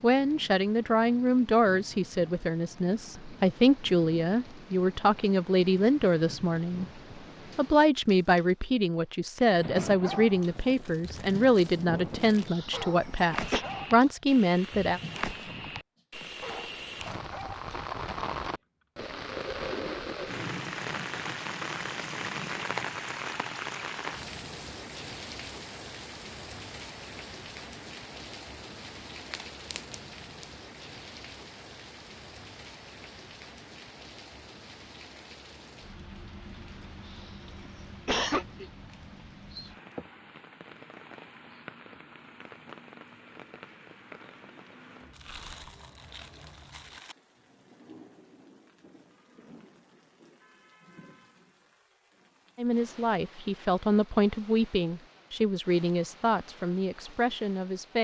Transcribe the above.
When shutting the drawing-room doors, he said with earnestness, "I think, Julia, you were talking of Lady Lindore this morning. Oblige me by repeating what you said, as I was reading the papers, and really did not attend much to what passed." Vronsky meant that in his life he felt on the point of weeping. She was reading his thoughts from the expression of his face.